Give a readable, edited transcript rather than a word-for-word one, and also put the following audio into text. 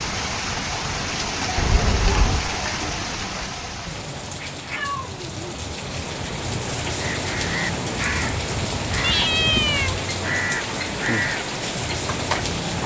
(no speech)